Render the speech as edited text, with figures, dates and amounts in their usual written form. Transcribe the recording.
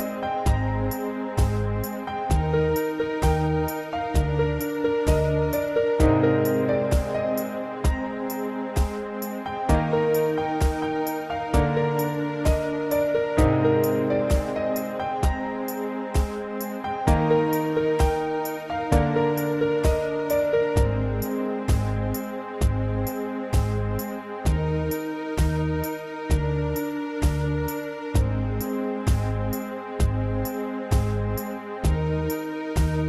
(no speech)